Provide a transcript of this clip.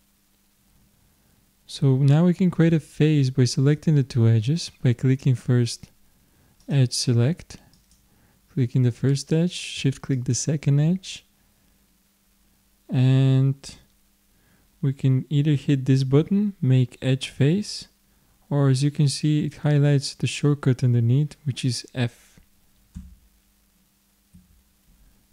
So now we can create a face by selecting the two edges, by clicking first edge select, clicking the first edge, shift click the second edge, and we can either hit this button, make edge face, or as you can see it highlights the shortcut underneath, which is F.